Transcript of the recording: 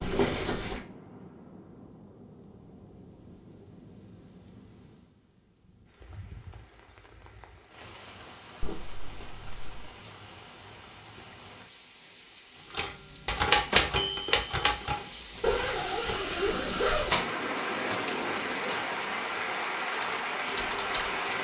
(no speech)